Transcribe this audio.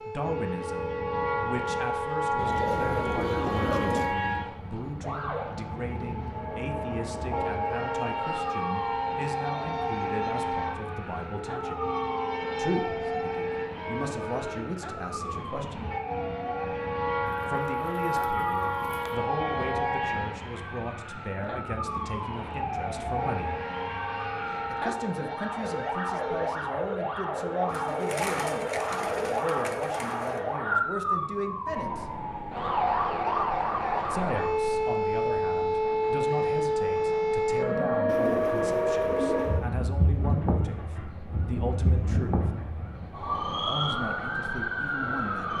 Darwinism, which at first was declared by the clergy to be brutal, degrading, atheistic, and anti-Christian, is now included as part of the Bible teaching. True, said the Duke. You must have lost your wits to ask such a question. From the earliest period, the whole weight of the Church was brought to bear against the taking of interest for money. The customs of countries and princes' palaces are only good so long as they give you money. The way of washing that hair is worse than doing penance. Science, on the other hand, does not hesitate to tear down old conceptions, and has only one motive, the ultimate truth. All's not to fit even one that